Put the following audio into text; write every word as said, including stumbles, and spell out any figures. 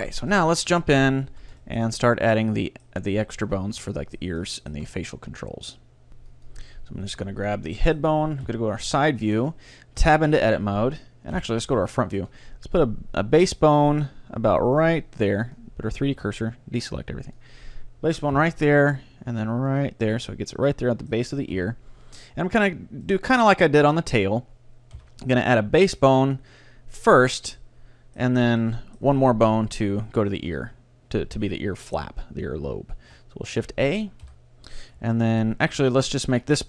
Okay, so now let's jump in and start adding the the extra bones for like the ears and the facial controls. So I'm just going to grab the head bone. I'm going to go to our side view, tab into edit mode, and actually let's go to our front view. Let's put a, a base bone about right there. Put our three D cursor, deselect everything. Base bone right there, and then right there, so it gets it right there at the base of the ear. And I'm going to do kind of like I did on the tail. I'm going to add a base bone first, and then one more bone to go to the ear, to, to be the ear flap, the ear lobe. So we'll shift A, and then actually let's just make this